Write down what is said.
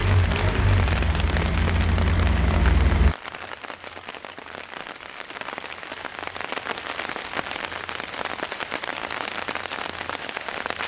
(no speech)